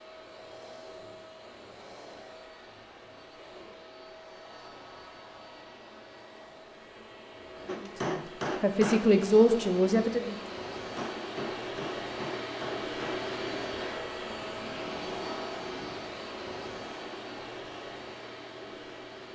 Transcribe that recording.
Her physical exhaustion was evident.